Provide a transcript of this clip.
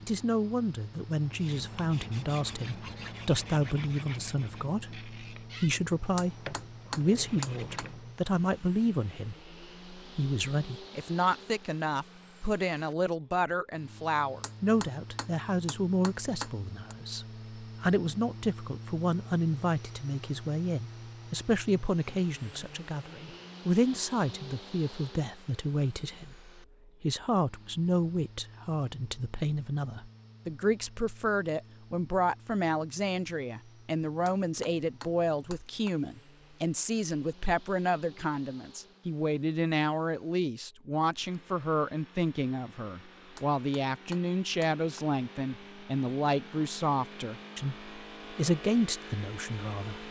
It is no wonder that when Jesus found him and asked him, "Dost thou believe on the Son of God?" he should reply, "Who is he, Lord, that I might believe on him?" He was ready. If not thick enough, put in a little butter and flour. No doubt their houses were more accessible than ours, and it was not difficult for one uninvited to make his way in, especially upon occasion of such a gathering. Within sight of the fearful death that awaited him, his heart was no whit hardened to the pain of another. The Greeks preferred it when brought from Alexandria, and the Romans ate it boiled with cumin and seasoned with pepper and other condiments. He waited an hour at least, watching for her and thinking of her, while the afternoon shadows lengthened and the light grew softer. Is against the notion rather